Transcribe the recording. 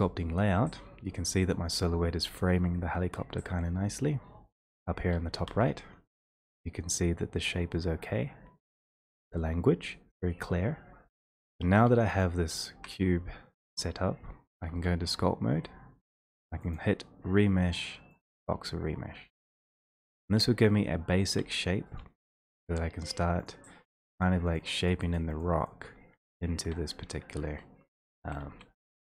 sculpting layout, you can see that my silhouette is framing the helicopter kind of nicely. Up here in the top right, you can see that the shape is okay. The language, very clear. But now that I have this cube set up, I can go into sculpt mode. I can hit remesh, voxel remesh. And this will give me a basic shape so that I can start kind of like shaping in the rock into this particular